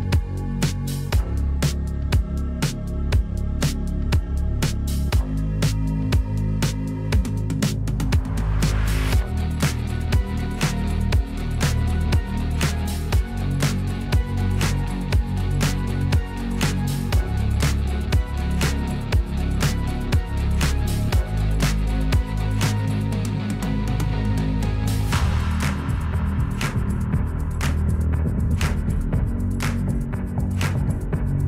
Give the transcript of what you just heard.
(no speech)